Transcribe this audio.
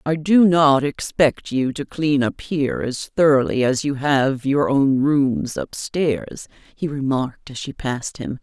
I do not expect you to clean up here as thoroughly as you have your own rooms upstairs," he remarked as she passed him.